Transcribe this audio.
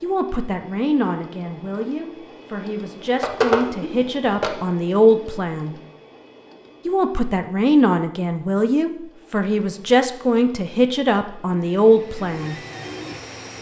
You won't put that rein on again, will you? For he was just going to hitch it up on the old plan. You won't put that rein on again, will you? For he was just going to hitch it up on the old plan.